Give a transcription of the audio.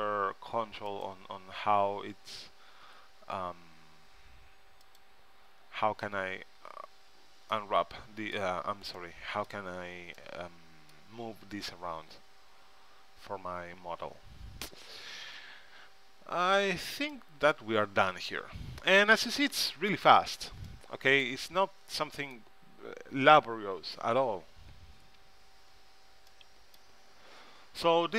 control on how it's how can I unwrap the how can I move this around for my model. I think that we are done here, and as you see, it's really fast. Okay, it's not something laborious at all. So this